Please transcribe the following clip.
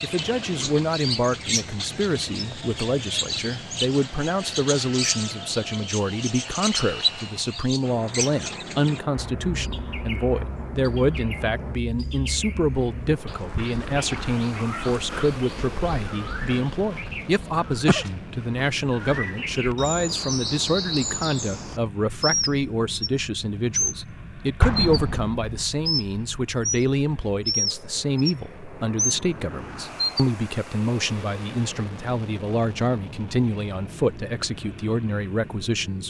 If the judges were not embarked in a conspiracy with the legislature, they would pronounce the resolutions of such a majority to be contrary to the supreme law of the land, unconstitutional and void. There would, in fact, be an insuperable difficulty in ascertaining when force could with propriety be employed. If opposition to the national government should arise from the disorderly conduct of refractory or seditious individuals, it could be overcome by the same means which are daily employed against the same evil under the state governments, only be kept in motion by the instrumentality of a large army continually on foot to execute the ordinary requisitions